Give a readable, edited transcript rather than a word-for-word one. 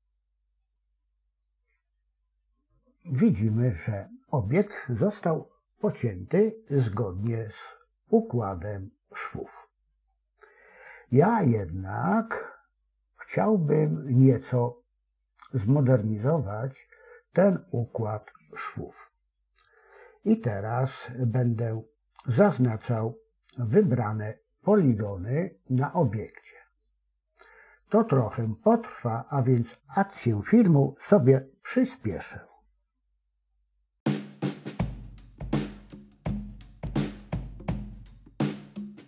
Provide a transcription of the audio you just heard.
Widzimy, że obiekt został pocięty zgodnie z układem szwów. Ja jednak chciałbym nieco zmodernizować ten układ szwów. I teraz będę zaznaczał wybrane poligony na obiekcie. To trochę potrwa, a więc akcję filmu sobie przyspieszę.